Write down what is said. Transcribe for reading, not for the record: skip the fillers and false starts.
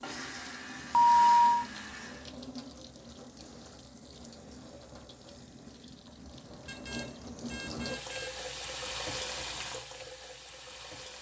(no speech)